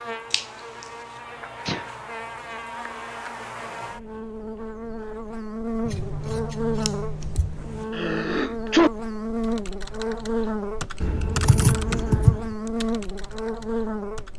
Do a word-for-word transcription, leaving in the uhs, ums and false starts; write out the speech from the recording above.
(no speech)